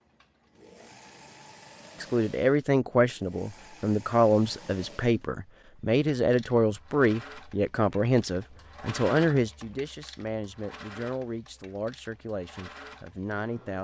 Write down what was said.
Excluded everything questionable from the columns of his paper, made his editorials brief yet comprehensive, until under his judicious management the journal reached the large circulation of 90,000